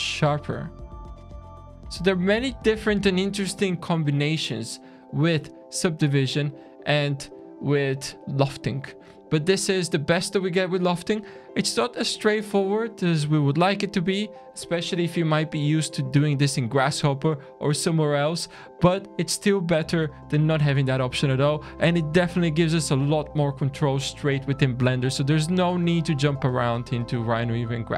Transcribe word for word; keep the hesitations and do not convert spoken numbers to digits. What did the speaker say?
sharper. So there are many different and interesting combinations with subdivision and with lofting, but this is the best that we get with lofting. It's not as straightforward as we would like it to be, especially if you might be used to doing this in Grasshopper or somewhere else, but it's still better than not having that option at all, and it definitely gives us a lot more control straight within Blender, so there's no need to jump around into Rhino, even Grasshopper.